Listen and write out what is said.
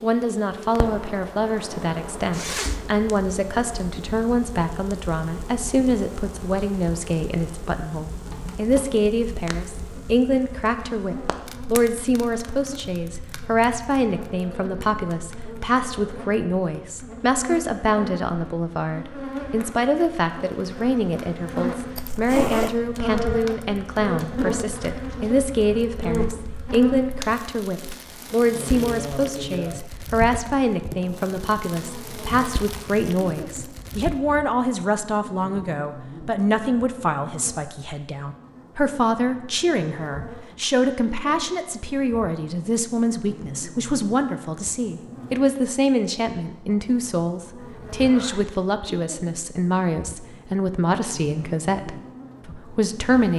One does not follow a pair of lovers to that extent, and one is accustomed to turn one's back on the drama as soon as it puts a wedding nosegay in its buttonhole. In this gaiety of Paris, England cracked her whip. Lord Seymour's postchaise, harassed by a nickname from the populace, passed with great noise. Maskers abounded on the boulevard. In spite of the fact that it was raining at intervals, Merry Andrew, Pantaloon, and Clown persisted. In this gaiety of Paris, England cracked her whip. Lord Seymour's postchaise, harassed by a nickname from the populace, passed with great noise. He had worn all his rust off long ago, but nothing would file his spiky head down. Her father, cheering her, showed a compassionate superiority to this woman's weakness, which was wonderful to see. It was the same enchantment in two souls, tinged with voluptuousness in Marius and with modesty in Cosette, was terminated